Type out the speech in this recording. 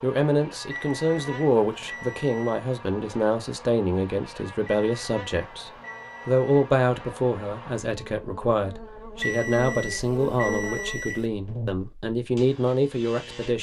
Your Eminence, it concerns the war which the king, my husband, is now sustaining against his rebellious subjects. Though all bowed before her, as etiquette required, she had now but a single arm on which she could lean them, and if you need money for your expedition,